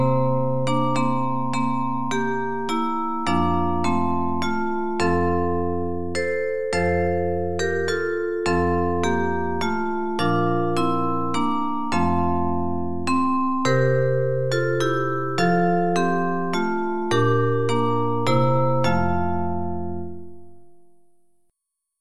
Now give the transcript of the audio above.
(no speech)